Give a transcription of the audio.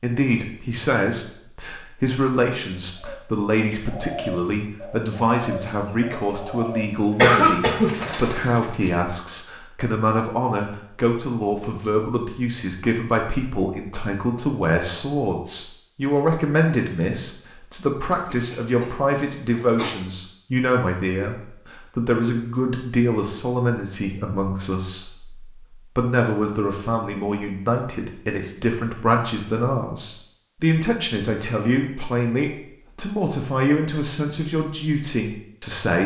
Indeed, he says, his relations, the ladies particularly, advise him to have recourse to a legal remedy. But how, he asks, can a man of honour go to law for verbal abuses given by people entitled to wear swords? You are recommended, miss, to the practice of your private devotions. You know, my dear, that there is a good deal of solemnity amongst us. But never was there a family more united in its different branches than ours. The intention is, I tell you plainly, to mortify you into a sense of your duty, to say